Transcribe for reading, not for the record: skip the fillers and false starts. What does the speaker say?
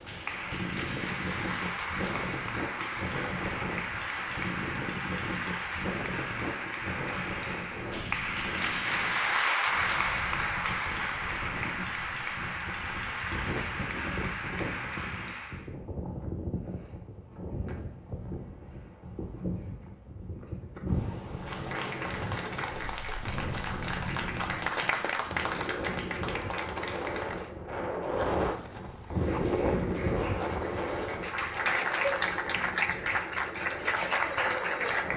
(no speech)